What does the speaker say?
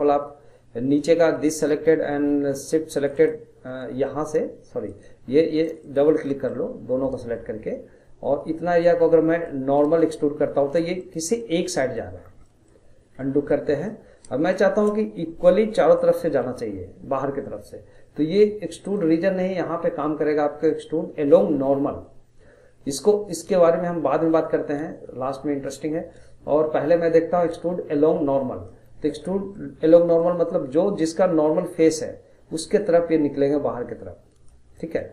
आप नीचे का this selected and shift selected यहाँ से सॉरी ये डबल क्लिक कर लो दोनों को सेलेक्ट करके, और इतना एरिया को अगर मैं नॉर्मल एक्सट्रूड करता हूँ तो ये किसी एक साइड जा रहा है। अनडू करते हैं। अब मैं चाहता हूँ कि इक्वली चारों तरफ से जाना चाहिए बाहर की तरफ से, तो ये एक्सट्रूड रीजन नहीं, यहाँ पे काम करेगा आपका एक्सट्रूड एलोंग नॉर्मल। इसके बारे में हम बाद में बात करते हैं, लास्ट में इंटरेस्टिंग है। और पहले मैं देखता हूँ एक्सट्रूड एलोंग नॉर्मल। तो एक्सट्रूड एलोंग नॉर्मल मतलब जो जिसका नॉर्मल फेस है उसके तरफ ये निकलेंगे बाहर की तरफ, ठीक है।